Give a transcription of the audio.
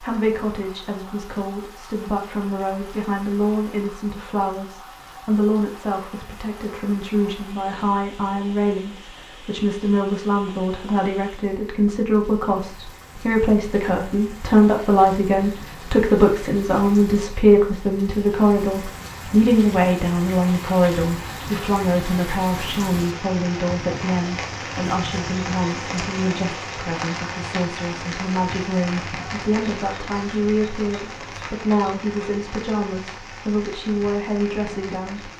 Hanbury Cottage, as it was called, stood back from the road behind a lawn innocent of flowers, and the lawn itself was protected from intrusion by high iron railings, which Mr. Milbur's landlord had erected at considerable cost. He replaced the curtain, turned up the light again, took the books in his arms and disappeared with them into the corridor. Leading the way down along the corridor, he flung open the carved shiny folding doors at the end, and ushered them once into the majestic presence of the sorceress into a magic room. At the end of that time he reappeared, but now he was in his pyjamas, over which he wore a heavy dressing gown.